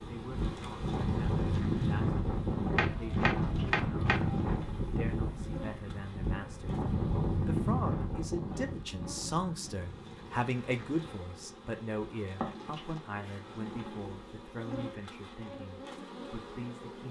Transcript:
dare not see better than their master. The frog is a diligent songster, having a good voice but no ear. Up one island went before the throne adventure, thinking would please the king.